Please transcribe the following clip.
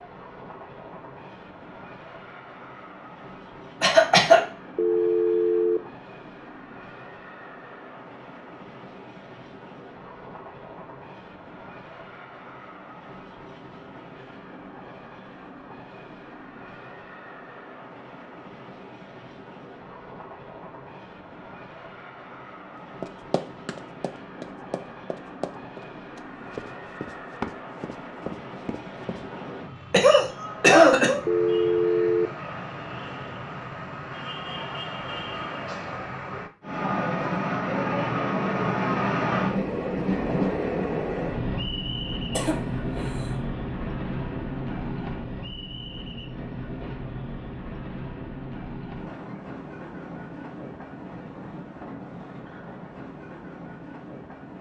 (no speech)